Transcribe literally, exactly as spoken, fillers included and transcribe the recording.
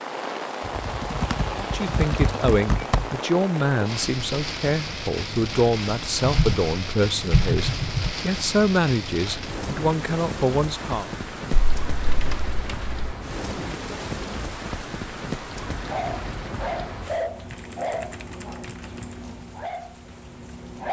What do you think it owing that your man seems so careful to adorn that self-adorned person of his, yet so manages that one cannot for one's heart